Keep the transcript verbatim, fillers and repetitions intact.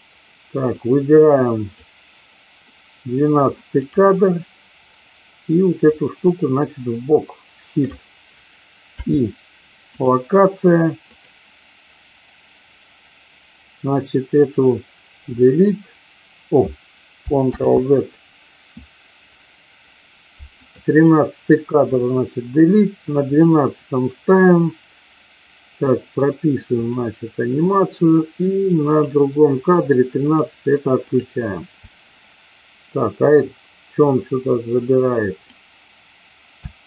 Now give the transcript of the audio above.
Так, выбираем двенадцатый кадр. И вот эту штуку, значит, в бок. Shift. И локация. Значит, эту Delete. О, контрол-Z. тринадцатый кадр, значит, Delete. На двенадцатом ставим. Так, прописываем, значит, анимацию. И на другом кадре тринадцатый это отключаем. Так, а это что он сюда забирает?